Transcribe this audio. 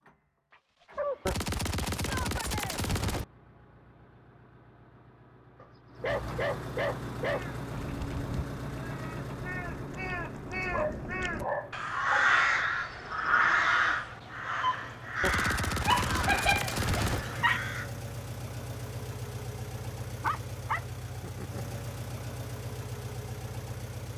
(no speech)